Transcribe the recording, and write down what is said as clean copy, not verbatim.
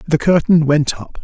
The curtain went up.